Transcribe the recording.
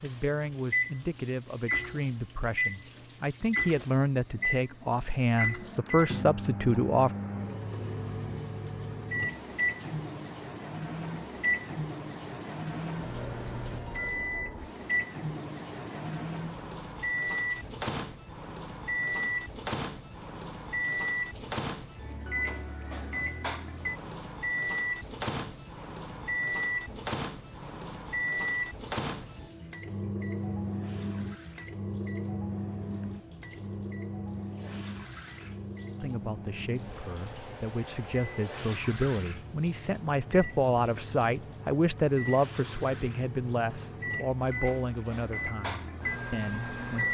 His bearing was indicative of extreme depression. I think he had learned that to take offhand the first substitute who offered about the shape of her that which suggested sociability. When he sent my fifth ball out of sight, I wished that his love for swiping had been less, or my bowling of another kind. And when